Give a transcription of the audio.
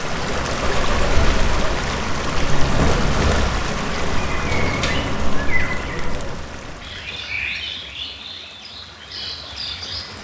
(no speech)